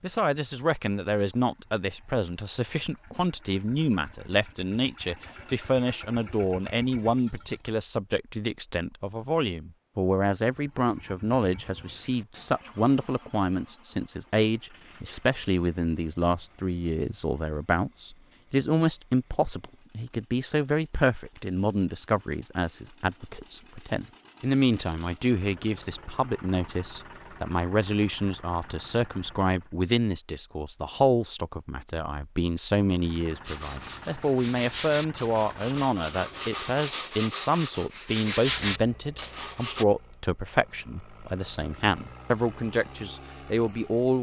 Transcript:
Besides, it is reckoned that there is not at this present a sufficient quantity of new matter left in nature to furnish and adorn any one particular subject to the extent of a volume. For whereas every branch of knowledge has received such wonderful acquirements since its age, especially within these last 3 years or thereabouts, it is almost impossible he could be so very perfect in modern discoveries as his advocates pretend. In the meantime, I do here give this public notice that my resolutions are to circumscribe within this discourse the whole stock of matter I have been so many years providing. Therefore we may affirm to our own honour that it has in some sort been both invented and brought to perfection by the same hand. Several conjectures, they will be all